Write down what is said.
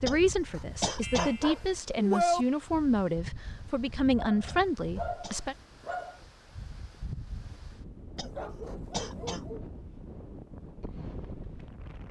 The reason for this is that the deepest and most uniform motive for becoming unfriendly, especially